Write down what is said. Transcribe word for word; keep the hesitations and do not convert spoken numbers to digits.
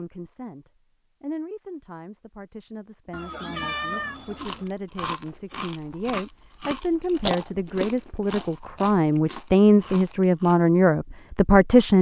consent, and in recent times the partition of the Spanish monarchy, which was meditated in sixteen ninety-eight, has been compared to the greatest political crime which stains the history of modern Europe, the partition